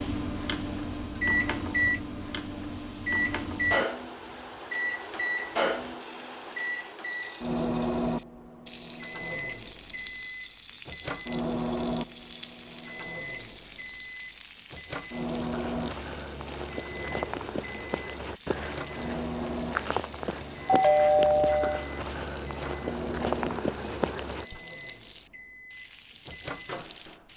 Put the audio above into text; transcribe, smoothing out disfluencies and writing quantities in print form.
(no speech)